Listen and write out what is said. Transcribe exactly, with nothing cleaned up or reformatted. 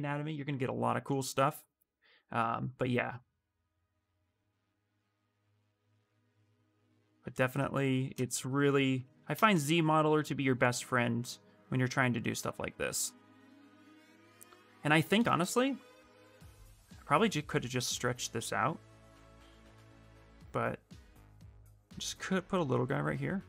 anatomy, you're going to get a lot of cool stuff. Um, but yeah. But definitely, it's really... I find ZModeler to be your best friend when you're trying to do stuff like this. And I think, honestly, I probably could have just stretched this out. But just could put a little guy right here.